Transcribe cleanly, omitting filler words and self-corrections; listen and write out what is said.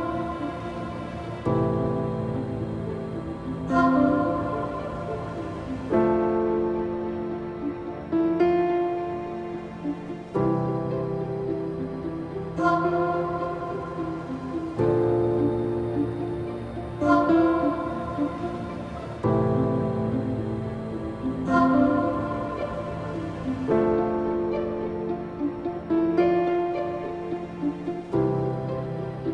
(no speech)